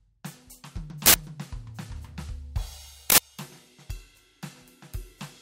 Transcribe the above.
(no speech)